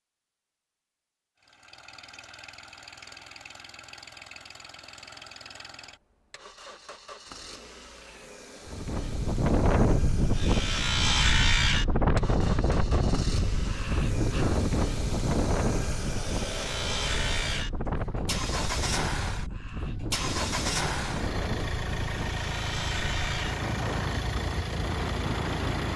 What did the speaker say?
(no speech)